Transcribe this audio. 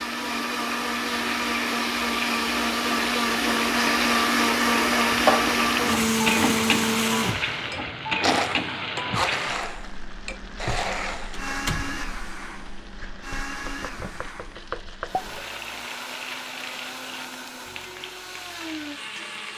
(no speech)